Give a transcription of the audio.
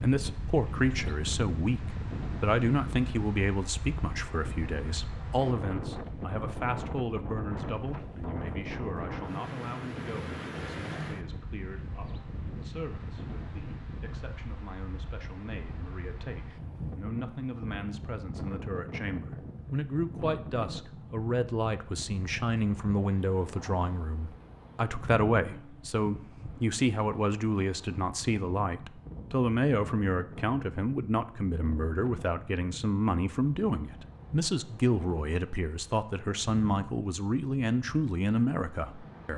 and this poor creature is so weak that I do not think he will be able to speak much for a few days. All events, I have a fast hold of Bernard's double, and you may be sure I shall not allow him to go until as soon as he is cleared up. The servants, with the exception of my own especial maid, Maria Tate, know nothing of the man's presence in the turret chamber. When it grew quite dusk, a red light was seen shining from the window of the drawing room. I took that away, so you see how it was Julius did not see the light. Tolomeo, from your account of him, would not commit a murder without getting some money from doing it. Mrs. Gilroy, it appears, thought that her son Michael was really and truly in America.